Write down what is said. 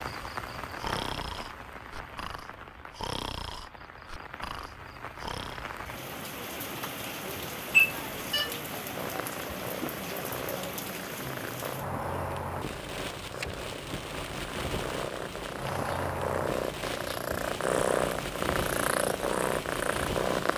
(no speech)